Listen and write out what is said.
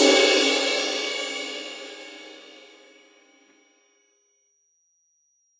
(no speech)